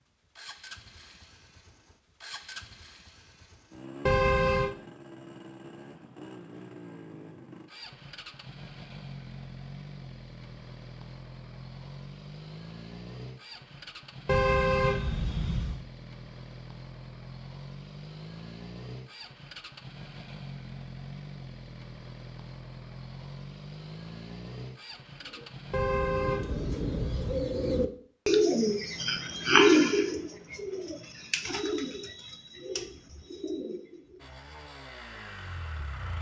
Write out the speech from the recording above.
(no speech)